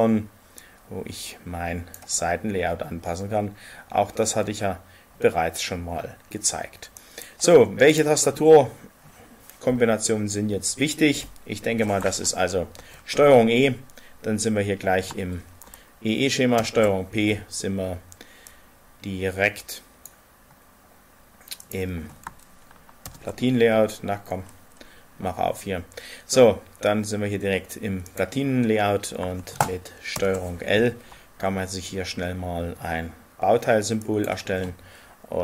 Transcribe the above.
wo ich mein Seitenlayout anpassen kann. Auch das hatte ich ja bereits schon mal gezeigt. So, welche Tastaturkombinationen sind jetzt wichtig? Ich denke mal, das ist also Steuerung E, dann sind wir hier gleich im EE-Schema, Steuerung P sind wir direkt im Platinenlayout. Na komm, mach auf hier. So, dann sind wir hier direkt im Platinenlayout und mit Steuerung L kann man sich hier schnell mal ein Bauteilsymbol erstellen.